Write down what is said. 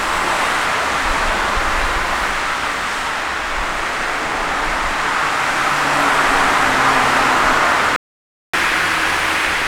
(no speech)